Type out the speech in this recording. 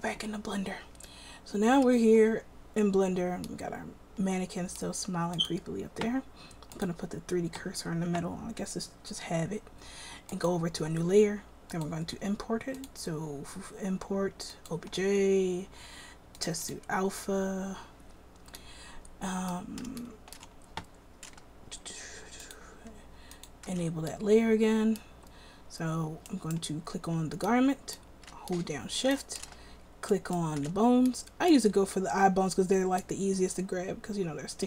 back in the blender. So now we're here in Blender. We got our mannequin still smiling creepily up there. I'm gonna put the 3D cursor in the middle. I guess it's just have it and go over to a new layer. Then we're going to import it. So import OBJ, test suit alpha. Enable that layer again. So I'm going to click on the garment, hold down shift, click on the bones. I usually go for the eye bones because they're like the easiest to grab because you know they're sticky.